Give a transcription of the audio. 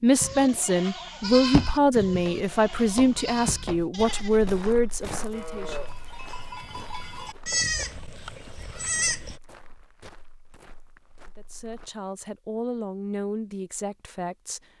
Miss Benson, will you pardon me if I presume to ask you what were the words of salutation? That Sir Charles had all along known the exact facts